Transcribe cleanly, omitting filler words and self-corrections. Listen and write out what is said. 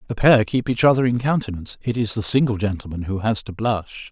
The pair keep each other in countenance. It is the single gentleman who has to blush.